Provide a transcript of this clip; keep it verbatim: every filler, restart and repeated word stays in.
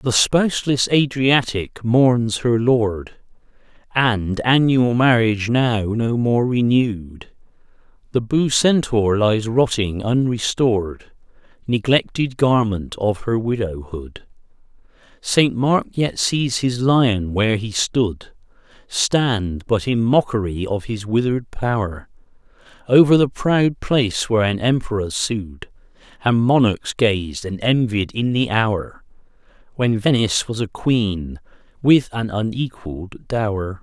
The spouseless Adriatic mourns her lord, and annual marriage now no more renewed. The Blue Centaur lies rotting unrestored, neglected garment of her widowhood. Saint Mark yet sees his lion where he stood, stand but in mockery of his withered power, over the proud place where an emperor sued, and monarchs gazed and envied in the hour, when Venice was a queen with an unequalled dower.